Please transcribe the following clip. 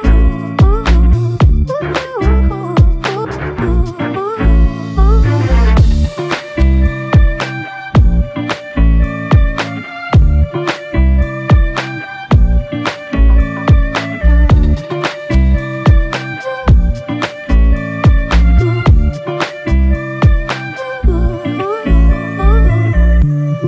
(no speech)